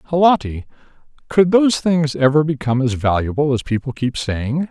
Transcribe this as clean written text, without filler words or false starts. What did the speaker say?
Halati, could those things ever become as valuable as people keep saying?